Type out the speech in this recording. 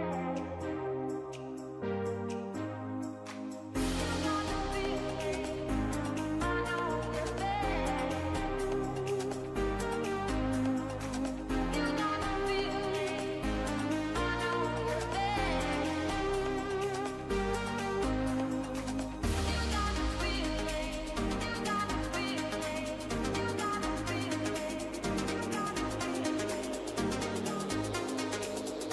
(no speech)